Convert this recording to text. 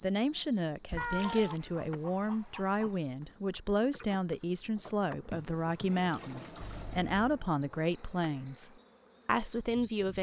The name Chinook has been given to a warm, dry wind which blows down the eastern slope of the Rocky Mountains and out upon the Great Plains. As within view of